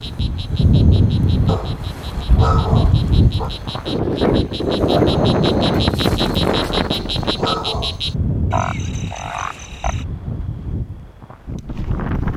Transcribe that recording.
(no speech)